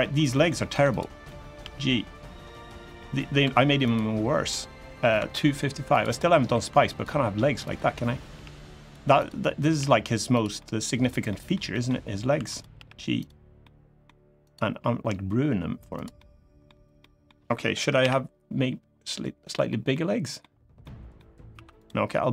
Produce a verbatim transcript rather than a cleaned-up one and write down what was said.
Right, these legs are terrible. Gee. They, they, I made him worse. Uh, two fifty-five. I still haven't done spikes, but can't have legs like that, can I? That, that This is like his most uh, significant feature, isn't it? His legs. Gee. And I'm like ruining them for him. Okay, should I have make sli- slightly bigger legs? No, okay, I'll